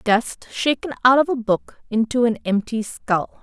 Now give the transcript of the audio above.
Dust shaken out of a book into an empty skull.